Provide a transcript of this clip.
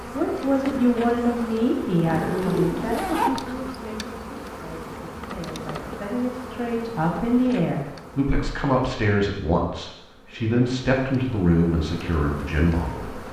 What was it you wanted of me? He asked me. Setting it straight up in the air. Lupex, come upstairs at once. She then stepped into the room and secured the gin bottle.